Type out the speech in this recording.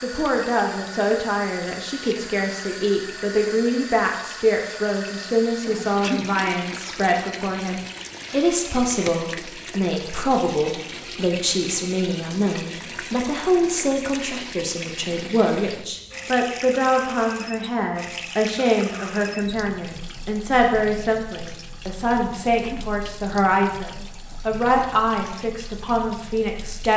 The poor dove was so tired that she could scarcely eat, but the greedy bat's spirits rose as soon as he saw the viands spread before him. It is possible, nay probable, though chiefs remaining unknown, that the wholesale contractors in the trade were rich. But the dove hung her head, ashamed of her companions, and said very simply. The sun sank towards the horizon. A red eye fixed upon the phoenix